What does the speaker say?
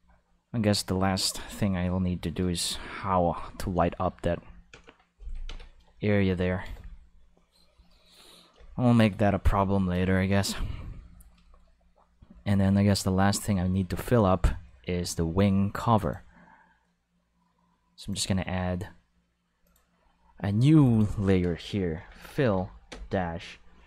I guess the last thing I will need to do is how to light up that area there. I'll make that a problem later, I guess. And then I guess the last thing I need to fill up is the wing cover. So I'm just gonna add a new layer here, fill dash